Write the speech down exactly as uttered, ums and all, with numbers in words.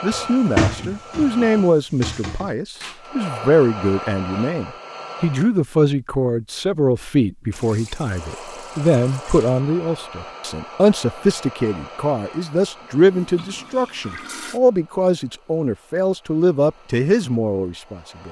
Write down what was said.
This new master, whose name was Mister Pious, was very good and humane. He drew the fuzzy cord several feet before he tied it, then put on the ulster. An unsophisticated car is thus driven to destruction, all because its owner fails to live up to his moral responsibility.